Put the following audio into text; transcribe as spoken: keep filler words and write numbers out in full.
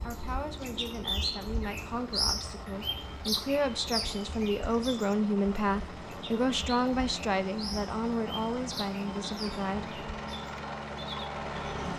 Our powers were given us that we might conquer obstacles and clear obstructions from the overgrown human path, and grow strong by striving, led onward always by an invisible guide.